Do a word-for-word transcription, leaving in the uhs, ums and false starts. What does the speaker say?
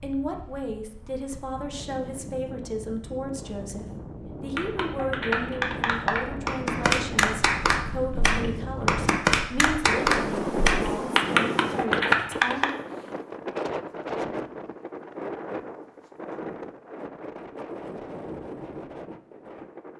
In what ways did his father show his favoritism towards Joseph? The Hebrew word rendered in the older translations, coat of many colors, means